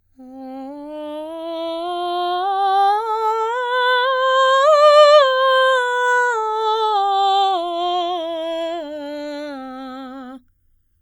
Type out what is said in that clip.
(no speech)